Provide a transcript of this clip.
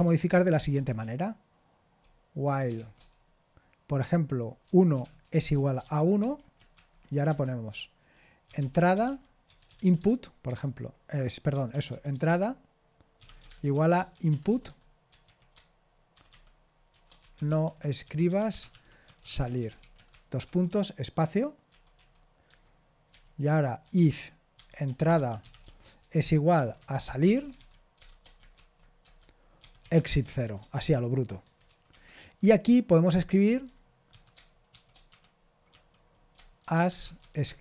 a modificar de la siguiente manera. While, por ejemplo, 1 es igual a 1 y ahora ponemos entrada, input, por ejemplo, entrada igual a input, no escribas salir, 2 puntos, espacio, y ahora if entrada es igual a salir, exit 0, así a lo bruto. Y aquí podemos escribir